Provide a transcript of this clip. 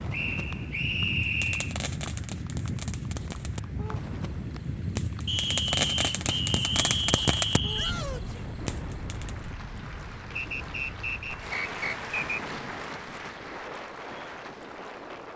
(no speech)